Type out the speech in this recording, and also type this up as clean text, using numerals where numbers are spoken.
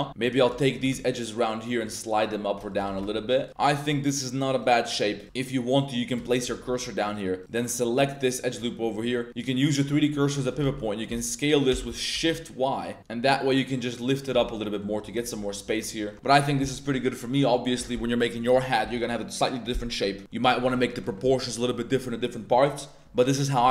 Maybe I'll take these edges around here and slide them up or down a little bit. I think this is not a bad shape. If you want to, you can place your cursor down here. Then select this edge loop over here. You can use your 3D cursor as a pivot point. You can scale this with Shift Y. And that way you can just lift it up a little bit more to get some more space here. But I think this is pretty good for me. Obviously, when you're making your hat, you're going to have a slightly different shape. You might want to make the proportions a little bit different in different parts. But this is how